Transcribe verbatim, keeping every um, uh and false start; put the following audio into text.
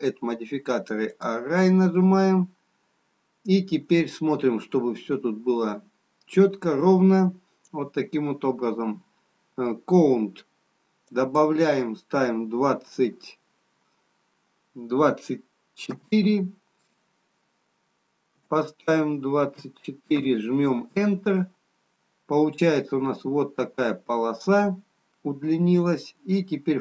Add модификаторы Array нажимаем. И теперь смотрим, чтобы все тут было четко, ровно. Вот таким вот образом. Count добавляем, ставим двадцать, двадцать четыре. Поставим двадцать четыре, жмем Enter. Получается у нас вот такая полоса удлинилась. И теперь